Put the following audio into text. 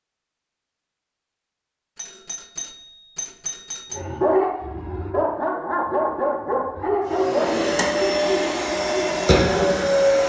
(no speech)